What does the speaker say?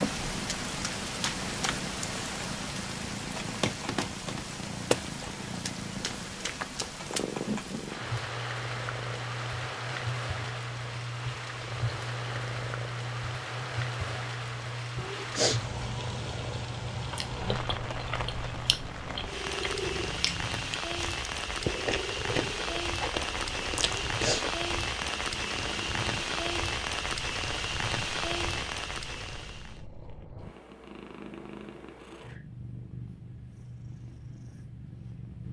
(no speech)